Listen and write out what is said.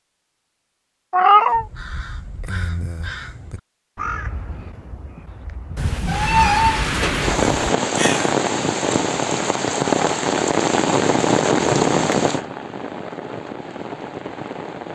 (no speech)